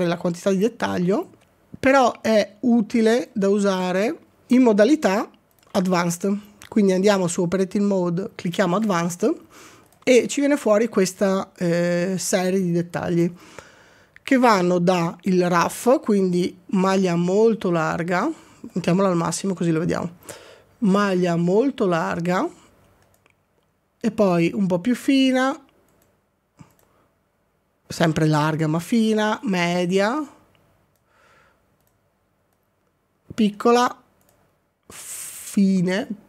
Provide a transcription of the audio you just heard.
la quantità di dettaglio, però è utile da usare in modalità Advanced. Quindi andiamo su Operating Mode, clicchiamo Advanced e ci viene fuori questa serie di dettagli che vanno da il rough, quindi maglia molto larga, mettiamola al massimo così lo vediamo, maglia molto larga e poi un po' più fina, sempre larga ma fina, media, piccola, fine,